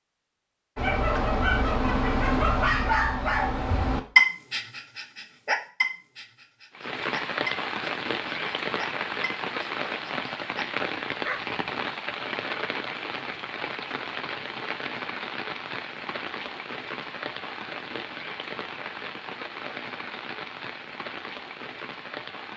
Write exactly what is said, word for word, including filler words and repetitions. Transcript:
(no speech)